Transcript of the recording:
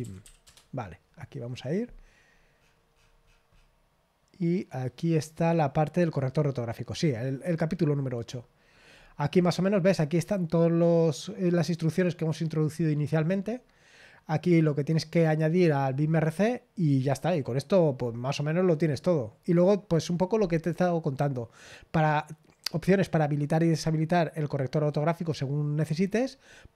Vale, aquí vamos a ir. Y aquí está la parte del corrector ortográfico. Sí, el capítulo número 8. Aquí más o menos, ¿ves? Aquí están todas las instrucciones que hemos introducido inicialmente. Aquí lo que tienes que añadir al BIMRC y ya está. Y con esto, pues más o menos lo tienes todo. Y luego, pues un poco lo que te he estado contando. Opciones para habilitar y deshabilitar el corrector ortográfico según necesites.